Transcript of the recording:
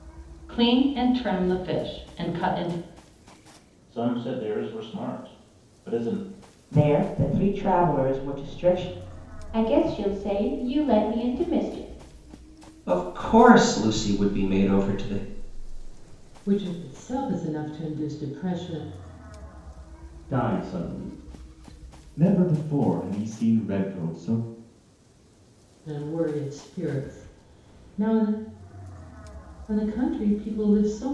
Clean and trim the fish and cut into. Some said theirs were smart, but isn't. There, the 3 travelers were to stretch. I guess she'll say you led me into mischief. Of course Lucy would be made over to the... Which of itself is enough to induce depression. Died suddenly. Never before had he seen Redcoat so... And worried spirits. Now in the country, people live so